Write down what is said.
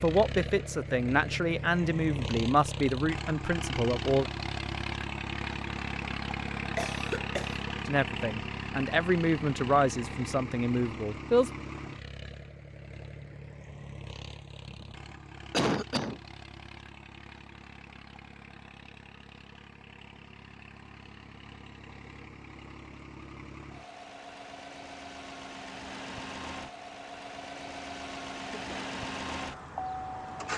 For what befits a thing naturally and immovably must be the root and principle of all and everything, and every movement arises from something immovable. Feels...